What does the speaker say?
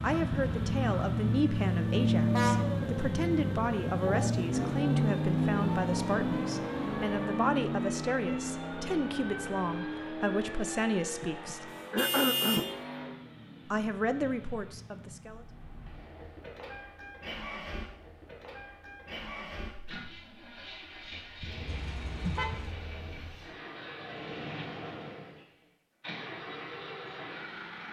I have heard the tale of the knee-pan of Ajax. The pretended body of Orestes claimed to have been found by the Spartans, and of the body of Asterius, 10 cubits long, of which Pausanias speaks. I have read the reports of the skeleton.